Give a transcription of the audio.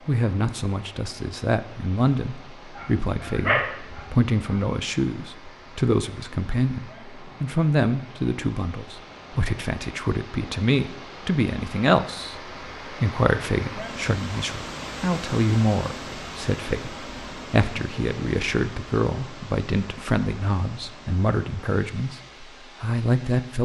"We have not so much dust as that in London," replied Fagin, pointing from Noah's shoes to those of his companion, and from them to the 2 bundles. "What advantage would it be to me to be anything else?" inquired Fagin, shrugging his shoulders. "I'll tell you more," said Fagin, after he had reassured the girl by dint of friendly nods and muttered encouragements. "I like that fellow